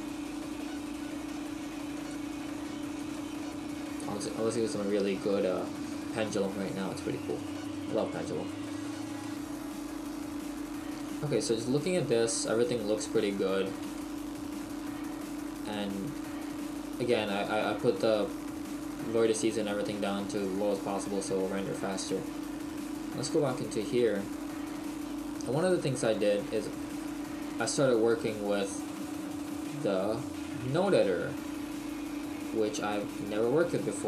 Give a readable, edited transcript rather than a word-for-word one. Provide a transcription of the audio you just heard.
I was using a really good pendulum right now. It's pretty cool. I love pendulum. Okay, so just looking at this, everything looks pretty good. And again, I put the vertices and everything down to low as possible so it'll render faster. Let's go back into here. And one of the things I did is I started working with the node editor, which I've never worked with before.